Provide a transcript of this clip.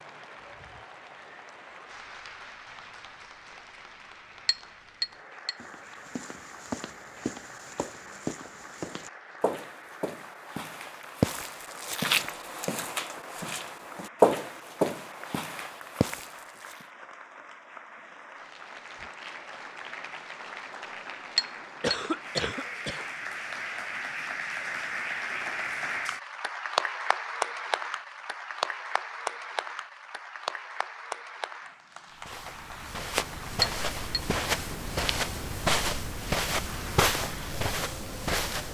(no speech)